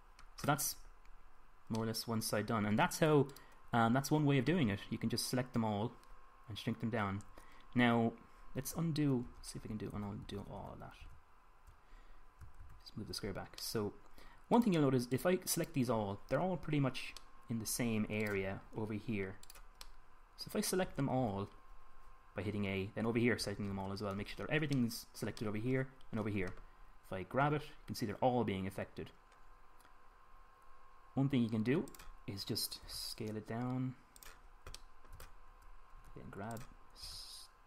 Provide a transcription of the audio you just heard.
So that's more or less one side done, and that's how. That's one way of doing it. You can just select them all and shrink them down. Now let's undo. See if we can undo all of that. Just move the square back. So one thing you'll notice, if I select these all, they're all pretty much in the same area over here. So if I select them all by hitting A, then over here selecting them all as well, make sure that everything's selected over here and over here. If I grab it, you can see they're all being affected. One thing you can do is just scale it down, then grab,